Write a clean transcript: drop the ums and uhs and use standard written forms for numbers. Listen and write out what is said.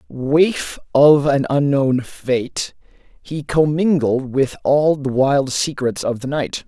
Waif of an unknown fate, he commingled with all the wild secrets of the night.